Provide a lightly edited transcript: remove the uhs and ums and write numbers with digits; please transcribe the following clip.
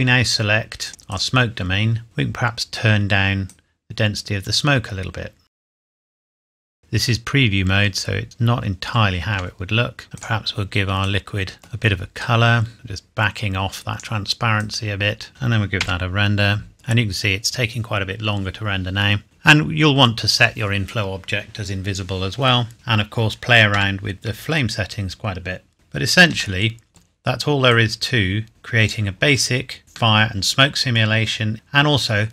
We now select our smoke domain. We can perhaps turn down the density of the smoke a little bit. This is preview mode, so it's not entirely how it would look. Perhaps we'll give our liquid a bit of a color, just backing off that transparency a bit, and then we'll give that a render. And you can see it's taking quite a bit longer to render now. And you'll want to set your inflow object as invisible as well. And of course, play around with the flame settings quite a bit. But essentially, that's all there is to creating a basic fire and smoke simulation, and also